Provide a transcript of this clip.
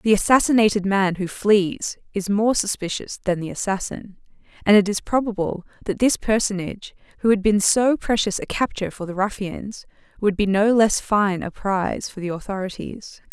The assassinated man who flees is more suspicious than the assassin, and it is probable that this personage, who had been so precious a capture for the ruffians, would be no less fine a prize for the authorities.